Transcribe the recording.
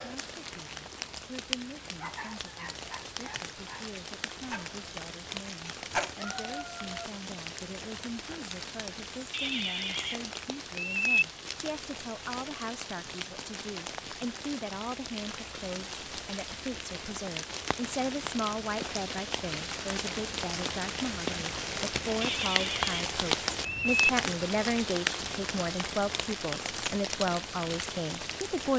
Absolutely. We've been making sentences just as the hears at the sound of his daughter's name, and very soon found out that it was indeed with her that this young man was so deeply in love. He has to tell all the house darkies what to do, and see that all the hands have clothes and that the fruits are preserved. Instead of a small white bed like theirs, there is a big bed of dark mahogany with 4 tall high posts. Miss Pattman would never engage to take more than 12 pupils, and the 12 always came. Did the boy